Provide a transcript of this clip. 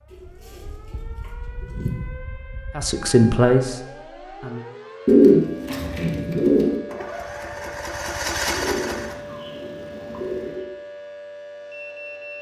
Cassocks in place.